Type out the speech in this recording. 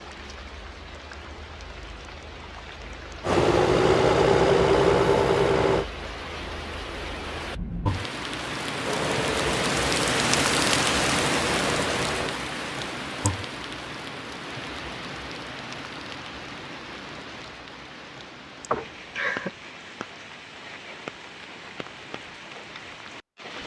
(no speech)